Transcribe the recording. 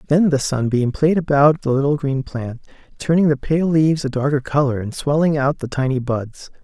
Then the sunbeam played about the little green plant, turning the pale leaves a darker color and swelling out the tiny buds.